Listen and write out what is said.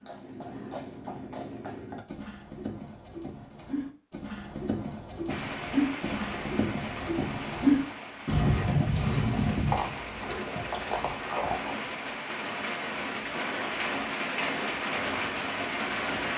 (no speech)